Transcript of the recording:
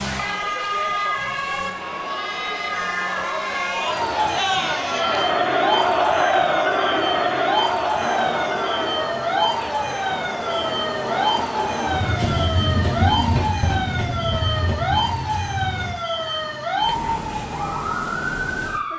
(no speech)